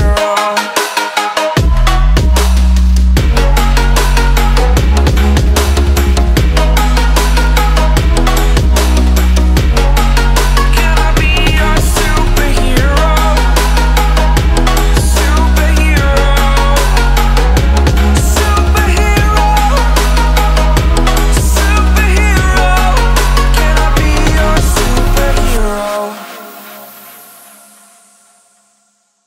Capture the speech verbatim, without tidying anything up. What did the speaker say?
(no speech)